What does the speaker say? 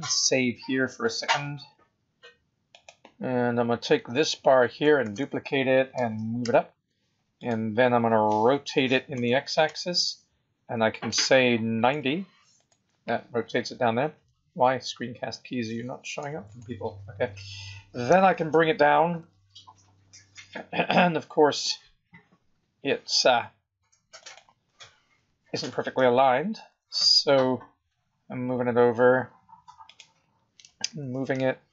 Let's save here for a second. And I'm going to take this bar here and duplicate it and move it up. And then I'm going to rotate it in the x-axis. And I can say 90. That rotates it down there. Why screencast keys are you not showing up for people? Okay. Then I can bring it down. And of course, it's isn't perfectly aligned. So I'm moving it over, moving it